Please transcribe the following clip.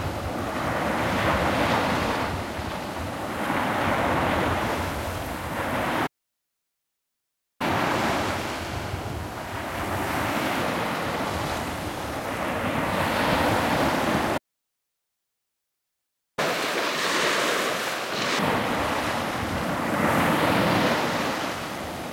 (no speech)